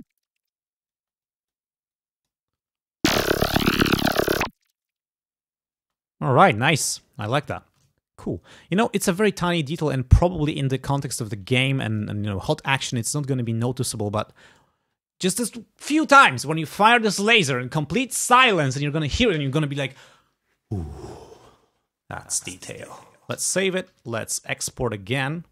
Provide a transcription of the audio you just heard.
All right, nice. I like that. Cool. You know, it's a very tiny detail, and probably in the context of the game and you know, hot action, it's not going to be noticeable, but just a few times when you fire this laser in complete silence and you're going to hear it and you're going to be like, ooh, that's detail. Let's save it. Let's export again.